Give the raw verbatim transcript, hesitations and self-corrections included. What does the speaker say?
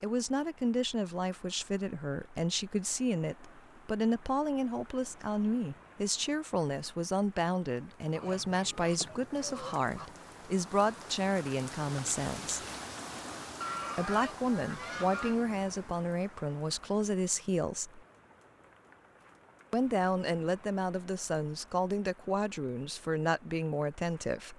It was not a condition of life which fitted her, and she could see in it but an appalling and hopeless ennui. His cheerfulness was unbounded, and it was matched by his goodness of heart, his broad charity and common sense. A black woman, wiping her hands upon her apron, was close at his heels. He went down and let them out of the sun, scolding the quadroons for not being more attentive.